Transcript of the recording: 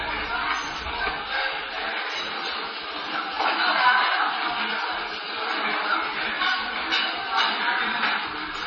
(no speech)